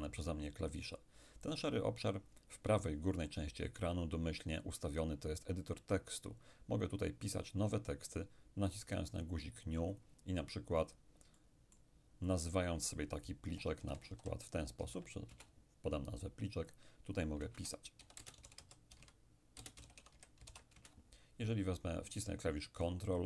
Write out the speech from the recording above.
przeze mnie klawisze. Ten szary obszar w prawej górnej części ekranu domyślnie ustawiony to jest edytor tekstu. Mogę tutaj pisać nowe teksty, naciskając na guzik New i na przykład nazywając sobie taki pliczek na przykład w ten sposób, że podam nazwę pliczek, tutaj mogę pisać. Jeżeli wcisnę klawisz Ctrl,